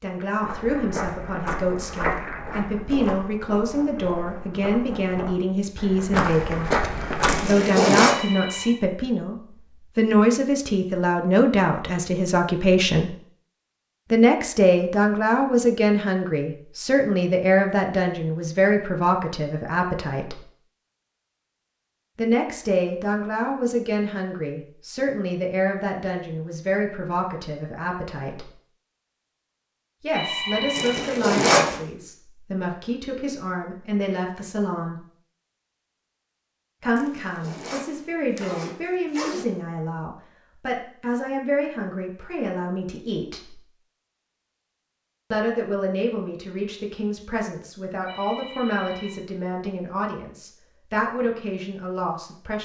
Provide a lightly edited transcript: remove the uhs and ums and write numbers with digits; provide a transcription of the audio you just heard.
Danglars threw himself upon his goatskin, and Peppino, reclosing the door, again began eating his peas and bacon. Though Danglars could not see Peppino, the noise of his teeth allowed no doubt as to his occupation. The next day, Danglars was again hungry. Certainly the air of that dungeon was very provocative of appetite. The next day, Danglars was again hungry. Certainly the air of that dungeon was very provocative of appetite. Yes, let us go to the library, please. The Marquis took his arm, and they left the salon. Come, come, this is very droll, very amusing, I allow. But as I am very hungry, pray allow me to eat. A letter that will enable me to reach the king's presence without all the formalities of demanding an audience. That would occasion a loss of precious